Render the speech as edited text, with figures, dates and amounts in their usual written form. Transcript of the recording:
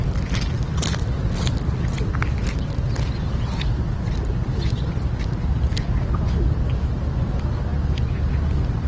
(no speech)